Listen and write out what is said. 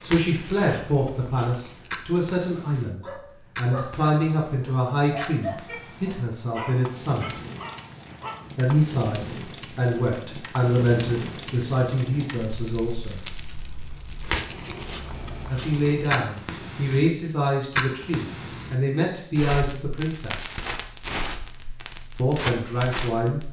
So she fled forth the palace to a certain island, and climbing up into a high tree, hid herself in its summit. Then he sighed, and wept, and lamented, reciting these verses also. As he lay down, he raised his eyes to the tree, and they met the eyes of the princess. Forth and drank wine,